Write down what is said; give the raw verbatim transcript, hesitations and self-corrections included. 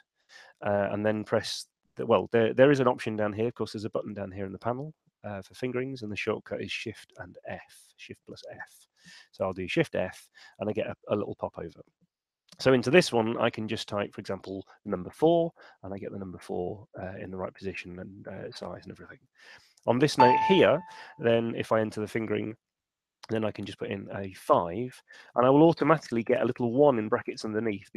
uh, and then press the, well, there, there is an option down here. Of course, there's a button down here in the panel uh, for fingerings, and the shortcut is Shift and F, Shift plus F. So I'll do Shift F, and I get a, a little pop over. So into this one, I can just type, for example, the number four, and I get the number four uh, in the right position and uh, size and everything. On this note here, then if I enter the fingering, then I can just put in a five, and I will automatically get a little one in brackets underneath,